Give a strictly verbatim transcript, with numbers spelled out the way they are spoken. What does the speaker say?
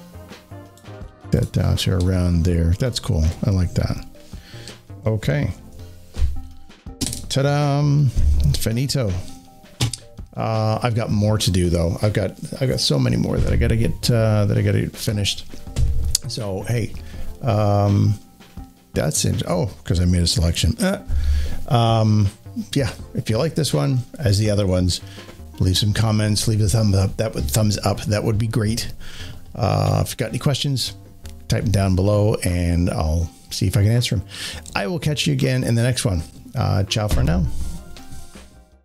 That down to around there. That's cool. I like that. Okay. Ta-da! Finito. Uh, I've got more to do though. I've got I got so many more that I gotta get uh, that I gotta get finished. So hey, um, that's it. Oh, because I made a selection. Uh, um, yeah, if you like this one as the other ones, leave some comments. Leave a thumbs up. That would thumbs up. That would be great. Uh, if you've got any questions, type them down below, and I'll see if I can answer them. I will catch you again in the next one. Uh, ciao for now.